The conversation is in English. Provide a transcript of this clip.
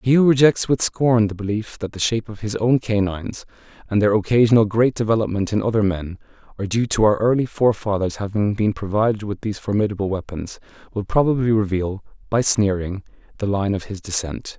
He who rejects with scorn the belief that the shape of his own canines and their occasional great development in other men are due to our early forefathers having been provided with these formidable weapons will probably reveal, by sneering, the line of his descent.